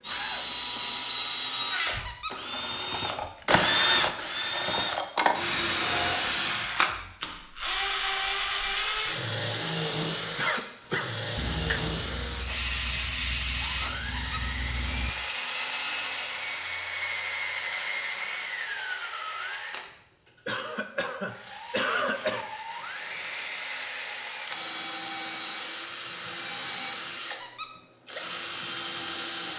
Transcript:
(no speech)